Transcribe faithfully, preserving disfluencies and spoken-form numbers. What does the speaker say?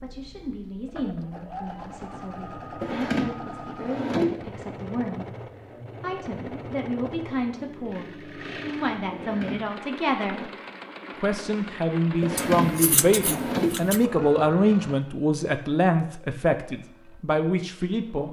But you shouldn't be lazy anymore, Luna, said Sylvie. Thankful is the earth that picks up the worm. Item, that we will be kind to the poor. Why, that's omitted altogether. The question having been strongly debated, an amicable arrangement was at length effected, by which Filippo